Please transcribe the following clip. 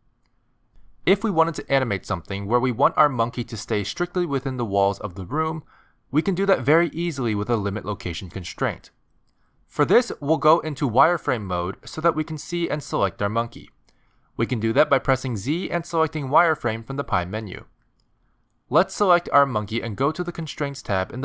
If we wanted to animate something where we want our monkey to stay strictly within the walls of the room, we can do that very easily with a limit location constraint. For this, we'll go into wireframe mode so that we can see and select our monkey. We can do that by pressing Z and selecting wireframe from the Pi menu. Let's select our monkey and go to the Constraints tab in